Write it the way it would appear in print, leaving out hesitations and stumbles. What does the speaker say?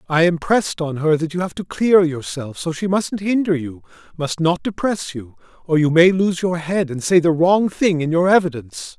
I impressed on her that you have to clear yourself, so she mustn't hinder you, must not depress you, or you may lose your head and say the wrong thing in your evidence.